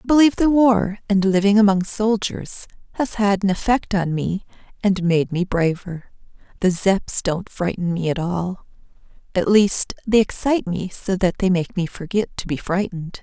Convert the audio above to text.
believe the war and living among soldiers has had an effect on me and made me braver. The Zeps don't frighten me at all. At least, they excite me so that they make me forget to be frightened.